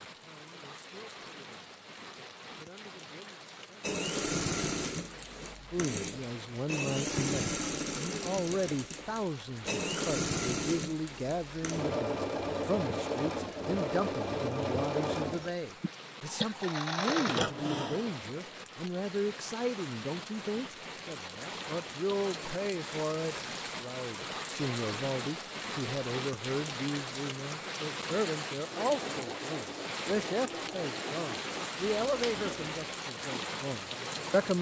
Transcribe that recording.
As one might imagine, already thousands of carts were busily gathering the dust from the streets and dumping it in the waters of the bay. It's something new to be in danger and rather exciting, don't you think? said Matt. But you'll pay for it, growled Signor Valdi, who had overheard these remarks. The servants are also going. The chef has gone. The elevator conductor has gone.